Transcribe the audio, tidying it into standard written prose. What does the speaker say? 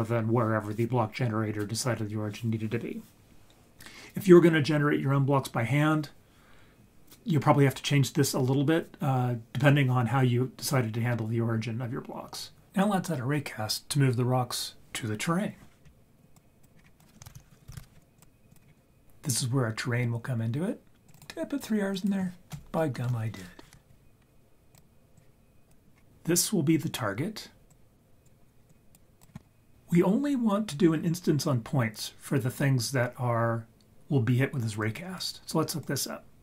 than wherever the block generator decided the origin needed to be. If you're going to generate your own blocks by hand, you probably have to change this a little bit, depending on how you decided to handle the origin of your blocks. Now let's add a raycast to move the rocks to the terrain. This is where our terrain will come into it. Did I put 3 R's in there? By gum, I did. This will be the target. We only want to do an instance on points for the things that will be hit with this raycast. So let's look this up.